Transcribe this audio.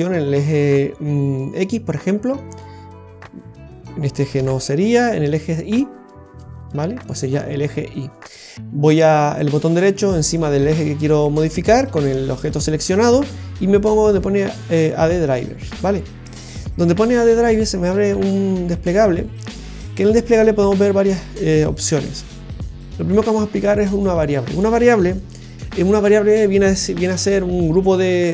en el eje X, por ejemplo. En este eje no sería, en el eje Y, ¿vale? Pues sería el eje Y. Voy al botón derecho encima del eje que quiero modificar con el objeto seleccionado y me pongo donde pone AD Drivers, ¿vale? Donde pone AD Drivers se me abre un desplegable, que en el desplegable podemos ver varias opciones. Lo primero que vamos a explicar es una variable. Una variable viene a ser un grupo de